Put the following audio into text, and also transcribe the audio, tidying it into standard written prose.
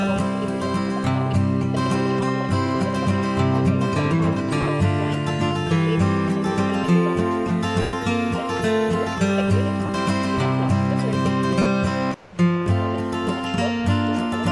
(no speech)